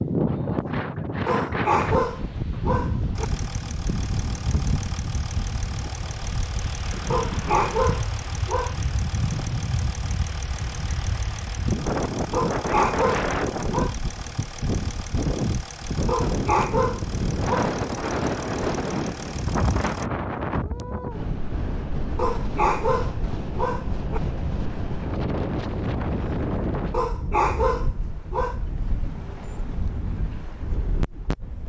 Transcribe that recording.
(no speech)